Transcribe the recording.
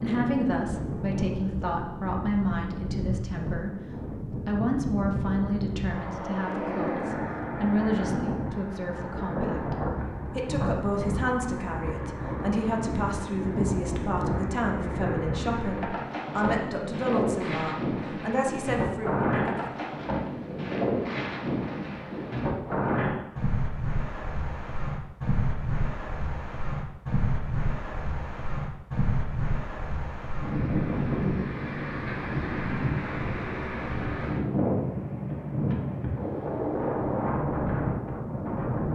And having thus, by taking thought, brought my mind into this temper, I once more finally determined to have the clothes, and religiously to observe the compact. It took up both his hands to carry it, and he had to pass through the busiest part of the town for feminine shopping. I met Dr. Donaldson there, and as he said frequently,